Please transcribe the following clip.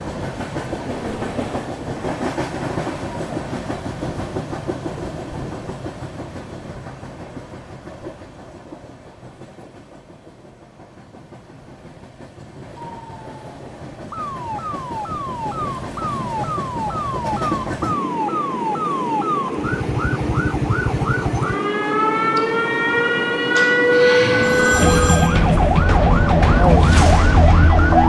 (no speech)